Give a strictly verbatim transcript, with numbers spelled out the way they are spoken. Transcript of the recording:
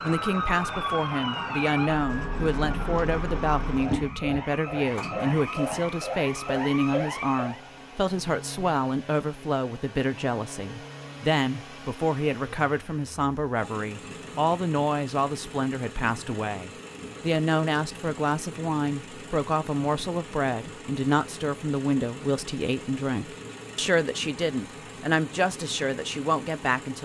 When the king passed before him, the unknown, who had leant forward over the balcony to obtain a better view, and who had concealed his face by leaning on his arm, felt his heart swell and overflow with a bitter jealousy. Then, before he had recovered from his somber reverie, all the noise, all the splendor had passed away. The unknown asked for a glass of wine, broke off a morsel of bread, and did not stir from the window whilst he ate and drank. Sure that she didn't, and I'm just as sure that she won't get back until